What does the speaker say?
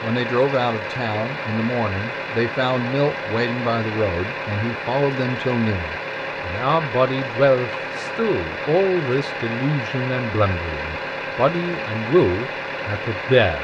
When they drove out of town in the morning, they found Milt waiting by the road, and he followed them till noon. In our body dwelleth still all this delusion and blundering. Body and will hath it there.